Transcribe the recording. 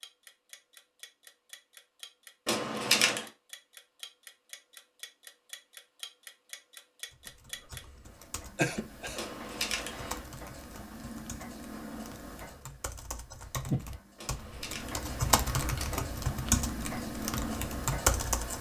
(no speech)